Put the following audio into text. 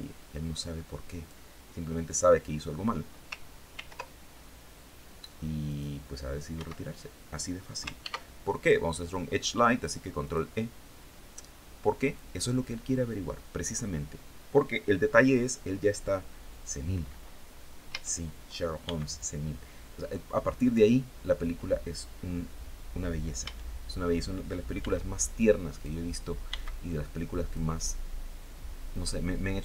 él no sabe por qué, simplemente sabe que hizo algo mal. Y pues ha decidido retirarse, así de fácil. ¿Por qué? Vamos a hacer un edge light, así que control E. ¿Por qué? Eso es lo que él quiere averiguar, precisamente. Porque el detalle es, él ya está senil. Sí, Sherlock Holmes senil. O sea, a partir de ahí, la película es una belleza. Es una belleza, una de las películas más tiernas que yo he visto y de las películas que más, no sé, me han hecho